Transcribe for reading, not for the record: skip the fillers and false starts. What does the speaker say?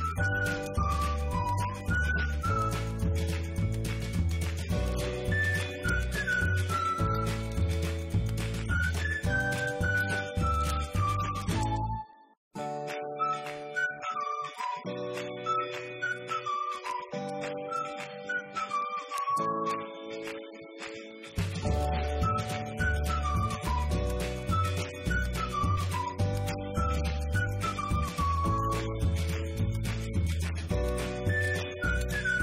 (no speech)